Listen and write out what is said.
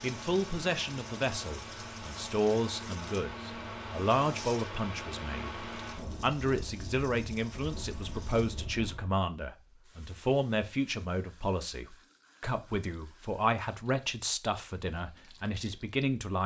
In full possession of the vessel, and stores and goods, a large bowl of punch was made. Under its exhilarating influence it was proposed to choose a commander, and to form their future mode of policy. "Cup with you, for I had wretched stuff for dinner, and it is beginning to lie